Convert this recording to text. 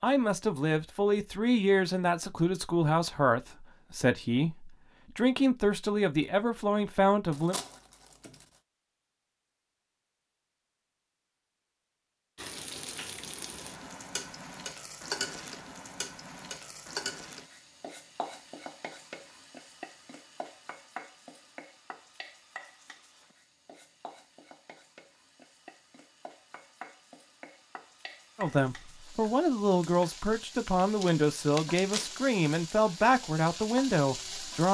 "I must have lived fully 3 years in that secluded schoolhouse hearth," said he, drinking thirstily of the ever-flowing fount of them, for one of the little girls perched upon the windowsill gave a scream and fell backward out the window.